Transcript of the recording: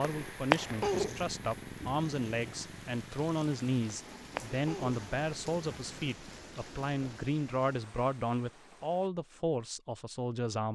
horrible punishment was trussed up, arms and legs, and thrown on his knees. Then on the bare soles of his feet, a plain green rod is brought down with all the force of a soldier's arm.